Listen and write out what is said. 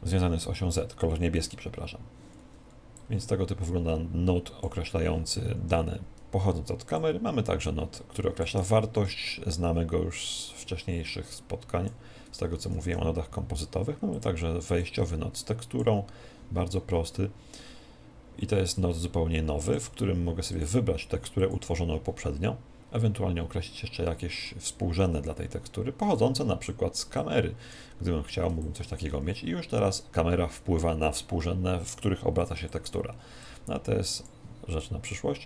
związany z osią Z, kolor niebieski, przepraszam. Więc tego typu wygląda NOT określający dane pochodzące od kamery. Mamy także NOT, który określa wartość, znamy go już z wcześniejszych spotkań, z tego co mówiłem o nodach kompozytowych. Mamy także wejściowy NOT z teksturą, bardzo prosty. I to jest NOT zupełnie nowy, w którym mogę sobie wybrać teksturę utworzoną poprzednio, ewentualnie określić jeszcze jakieś współrzędne dla tej tekstury, pochodzące na przykład z kamery. Gdybym chciał, mógłbym coś takiego mieć i już teraz kamera wpływa na współrzędne, w których obraca się tekstura. No, to jest rzecz na przyszłość.